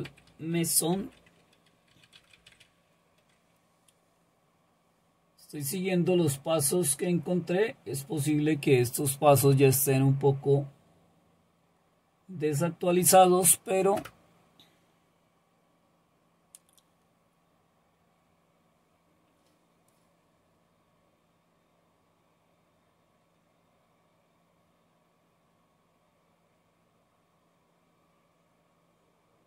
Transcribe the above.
mesón. Estoy siguiendo los pasos que encontré. Es posible que estos pasos ya estén un poco desactualizados, pero